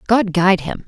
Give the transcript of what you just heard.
God guide him.